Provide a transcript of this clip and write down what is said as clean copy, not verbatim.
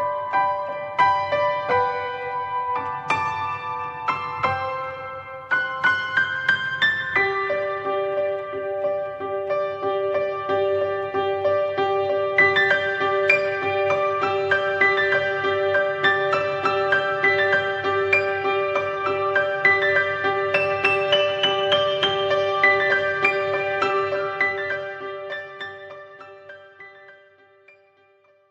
(no speech)